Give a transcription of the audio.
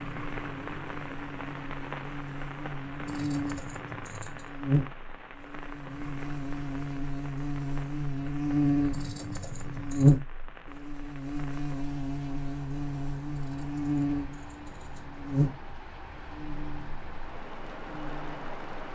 (no speech)